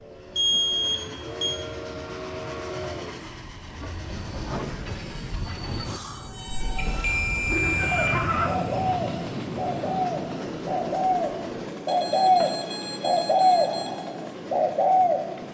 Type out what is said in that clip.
(no speech)